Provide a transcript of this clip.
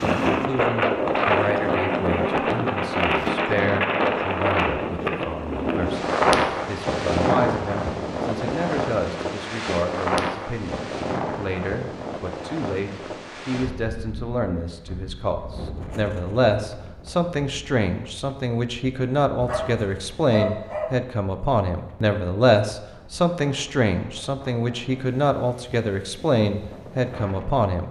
including the writer gave way to unconsumed despair and wound up with the following verses. This was unwise of him, since it never does to disregard one's opinions. Later, but too late, he was destined to learn this to his cost. Nevertheless, something strange, something which he could not altogether explain, had come upon him. Nevertheless, something strange, something which he could not altogether explain, had come upon him.